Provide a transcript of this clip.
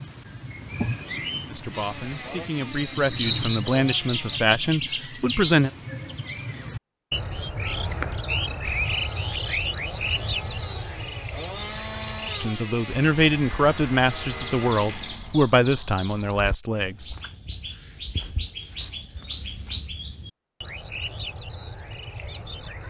Mr. Boffin, seeking a brief refuge from the blandishments of fashion, would present of those enervated and corrupted masters of the world who were by this time on their last legs.